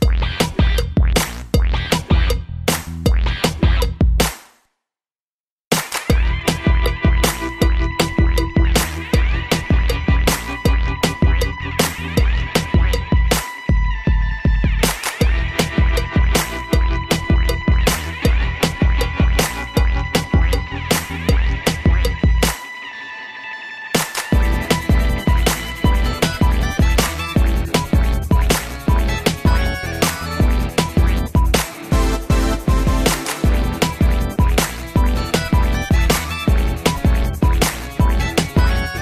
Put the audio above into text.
(no speech)